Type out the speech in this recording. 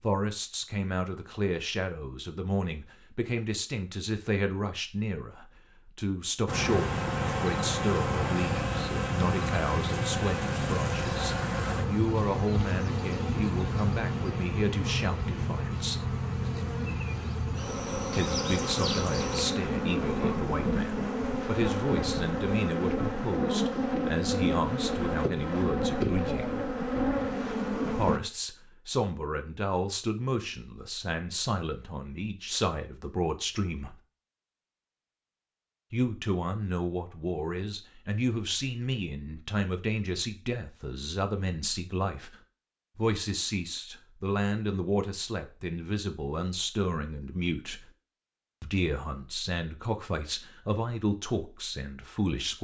Forests came out of the clear shadows of the morning, became distinct as if they had rushed nearer, to stop short with a great stir of leaves, of knotty boughs and swaying branches. You are a whole man again. You will come back with me here to shout defiance. His big soft eyes stared eagerly at the white man, but his voice and demeanor were composed as he asked, without any words of greeting. Forests, somber and dull, stood motionless and silent on each side of the broad stream. You, Tuan, know what war is, and you have seen me in time of danger seek death as other men seek life. Voices ceased. The land and the water slept, invisible, unstirring and mute. Deer hunts and cockfights, of idle talks and foolish